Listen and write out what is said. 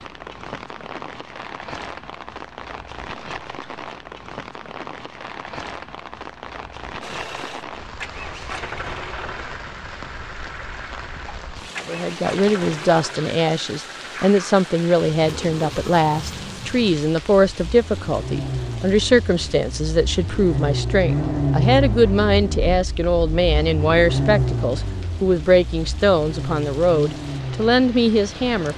Had got rid of his dust and ashes, and that something really had turned up at last. Trees in the forest of difficulty, under circumstances that should prove my strength. I had a good mind to ask an old man in wire spectacles, who was breaking stones upon the road, to lend me his hammer